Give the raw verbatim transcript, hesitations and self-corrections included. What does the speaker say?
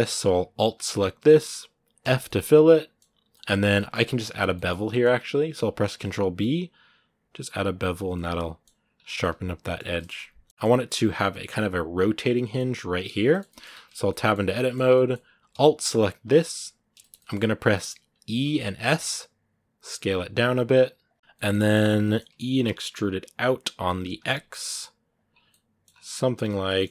So I'll alt select this, F to fill it, and then I can just add a bevel here actually. So I'll press Control B, just add a bevel, and that'll sharpen up that edge. I want it to have a kind of a rotating hinge right here. So I'll tab into edit mode, alt select this. I'm going to press E and S, scale it down a bit, and then E and extrude it out on the X. Something like